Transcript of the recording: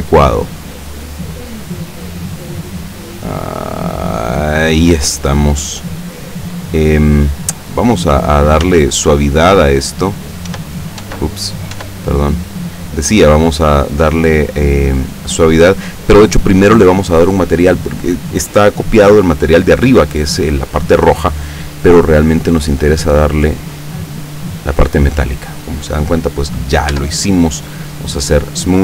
adecuado. Ahí estamos. Vamos a darle suavidad a esto. Ups, perdón. Decía, vamos a darle suavidad, pero de hecho primero le vamos a dar un material, porque está copiado el material de arriba, que es la parte roja, pero realmente nos interesa darle la parte metálica. Como se dan cuenta, pues ya lo hicimos. Vamos a hacer smooth.